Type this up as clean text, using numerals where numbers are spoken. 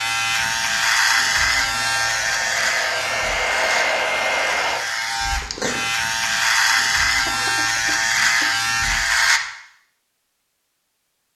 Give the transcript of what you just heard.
(no speech)